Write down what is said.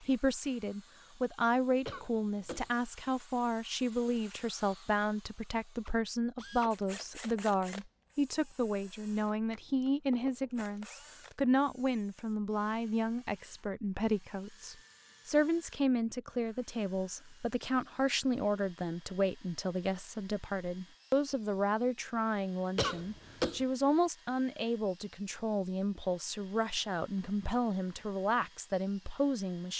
He proceeded, with irate coolness, to ask how far she believed herself bound to protect the person of Baldos, the guard. He took the wager, knowing that he, in his ignorance, could not win from the blithe young expert in petticoats. Servants came in to clear the tables, but the Count harshly ordered them to wait until the guests had departed. Because of the rather trying luncheon, she was almost unable to control the impulse to rush out and compel him to relax that imposing machine.